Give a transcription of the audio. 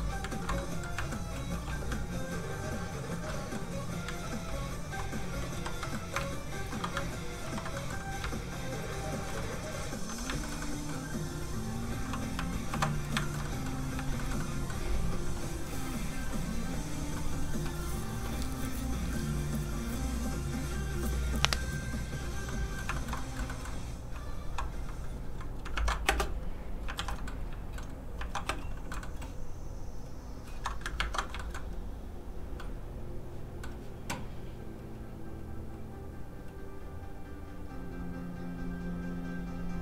(no speech)